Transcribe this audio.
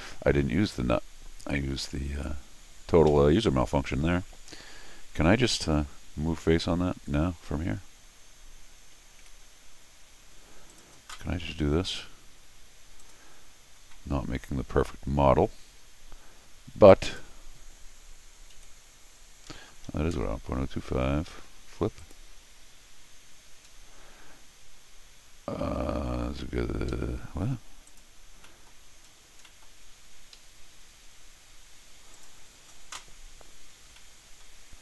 I didn't use the nut. I used the total user malfunction there. Can I just move face on that now from here? Can I just do this? Not making the perfect model, but that is what I'm 0.025 flip. That's a good. Well,